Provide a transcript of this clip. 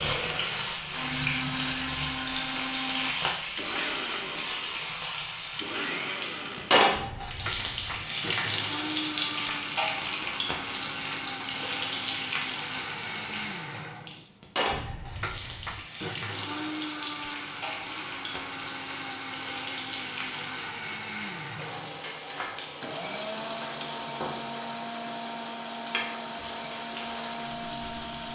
(no speech)